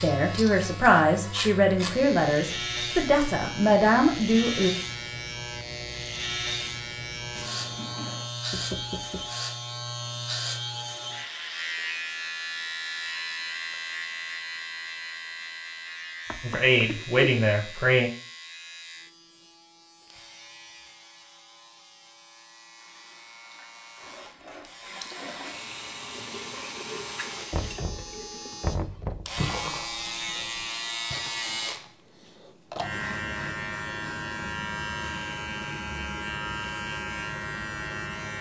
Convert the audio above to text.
There, to her surprise, she read in clear letters, "Fidessa, Madame du..." Great. Waiting there. Great.